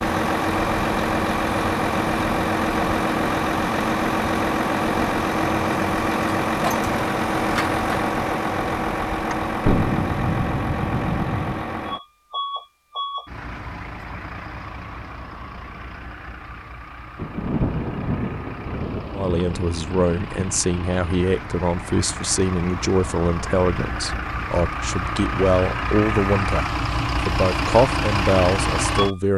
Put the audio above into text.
Into his room and seeing how he acted on first receiving the joyful intelligence I should get well all the winter, for both Cough and Bells are still very